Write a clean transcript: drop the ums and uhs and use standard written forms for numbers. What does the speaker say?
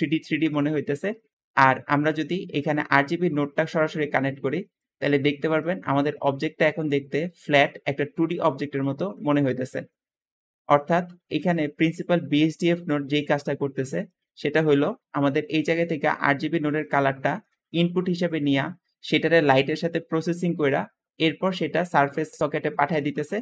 3D মনে হইতেছে। আর আমরা যদি এখানে RGB নোডটা সরাসরি কানেক্ট করি তাহলে দেখতে পারবেন আমাদের অবজেক্টটা এখন দেখতে ফ্ল্যাট একটা 2D অবজেক্টের মতো মনে হইতেছে। অর্থাৎ এখানে প্রিন্সিপাল BSDF নোড যেই কাজটা করতেছে সেটা হলো আমাদের এই জায়গা থেকে RGB নোডের কালারটা ইনপুট হিসেবে নিয়ে সেটারে লাইটের সাথে প্রসেসিং কইরা এরপর সেটা সারফেস সকেটে পাঠিয়ে দিতেছে